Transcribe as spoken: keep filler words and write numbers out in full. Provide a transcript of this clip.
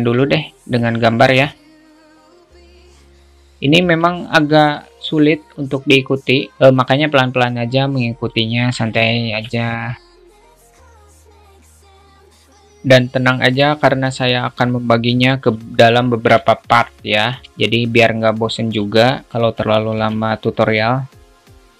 dulu deh dengan gambar ya. Ini memang agak sulit untuk diikuti, e, makanya pelan-pelan aja mengikutinya, santai aja dan tenang aja karena saya akan membaginya ke dalam beberapa part ya. Jadi biar nggak bosen juga kalau terlalu lama tutorial.